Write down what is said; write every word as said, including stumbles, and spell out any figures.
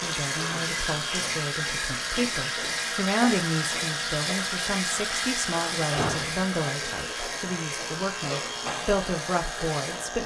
building where the cloth was rolled into print paper. Surrounding these huge buildings were some sixty small dwellings of the bungalow type, to be used for workmen, built of rough boards, but